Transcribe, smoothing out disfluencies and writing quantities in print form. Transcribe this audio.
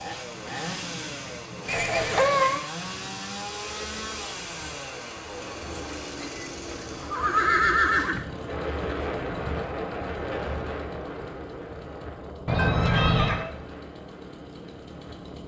(no speech)